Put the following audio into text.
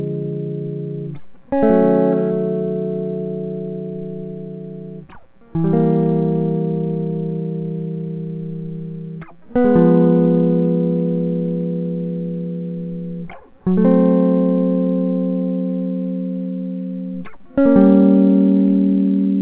(no speech)